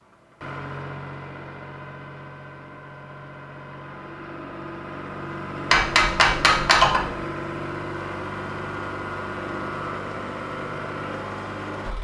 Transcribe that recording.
(no speech)